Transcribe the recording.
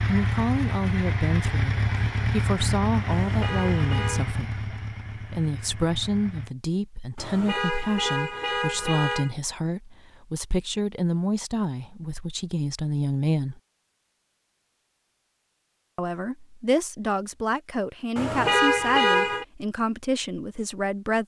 Recalling all he had been through, he foresaw all that Raoul might suffer, and the expression of the deep and tender compassion which throbbed in his heart was pictured in the moist eye with which he gazed on the young man. However, this dog's black coat handicaps him sadly in competition with his red brethren.